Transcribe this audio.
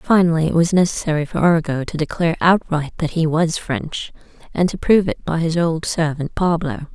Finally, it was necessary for Arago to declare outright that he was French, and to prove it by his old servant Pablo.